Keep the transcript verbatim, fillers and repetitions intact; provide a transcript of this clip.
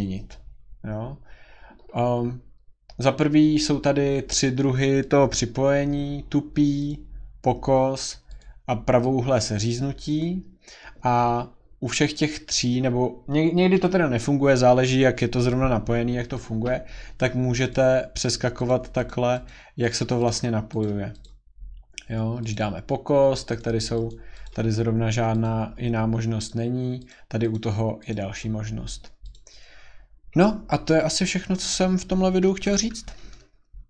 zmínit. Jo? Um, za prvý jsou tady tři druhy toho připojení, tupý, pokos a pravouhlé seříznutí. A u všech těch tří, nebo někdy to teda nefunguje, záleží, jak je to zrovna napojený, jak to funguje, tak můžete přeskakovat takhle, jak se to vlastně napojuje. Jo, když dáme pokos, tak tady jsou, tady zrovna žádná jiná možnost není, tady u toho je další možnost. No a to je asi všechno, co jsem v tomhle videu chtěl říct.